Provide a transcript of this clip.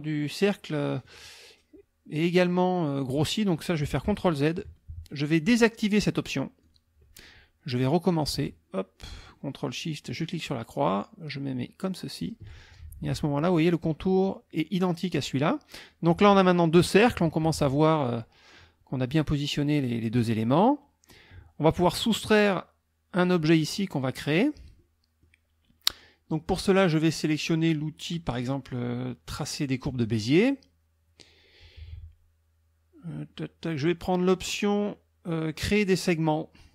du cercle est également grossi, donc ça je vais faire CTRL Z. Je vais désactiver cette option. Je vais recommencer. Hop, CTRL SHIFT, je clique sur la croix, je me mets comme ceci. Et à ce moment-là, vous voyez, le contour est identique à celui-là. Donc là, on a maintenant deux cercles. On commence à voir qu'on a bien positionné les deux éléments. On va pouvoir soustraire un objet ici qu'on va créer. Donc pour cela, je vais sélectionner l'outil, par exemple, tracer des courbes de Bézier. Je vais prendre l'option créer des segments.